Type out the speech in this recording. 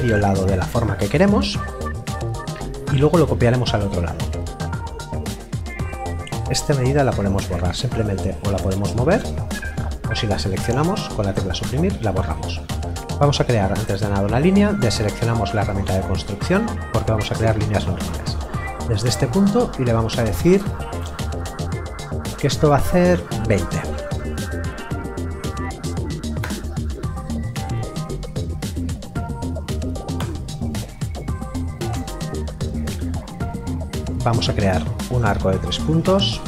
medio lado de la forma que queremos y luego lo copiaremos al otro lado. Esta medida la podemos borrar, simplemente o la podemos mover o si la seleccionamos con la tecla suprimir la borramos. Vamos a crear antes de nada una línea, deseleccionamos la herramienta de construcción porque vamos a crear líneas normales. Desde este punto y le vamos a decir que esto va a hacer 20. Vamos a crear un arco de 3 puntos